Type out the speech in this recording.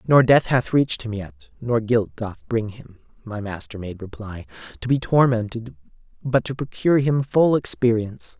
"Nor death hath reached him yet, nor guilt doth bring him," my master made reply, "to be tormented, but to procure him full experience.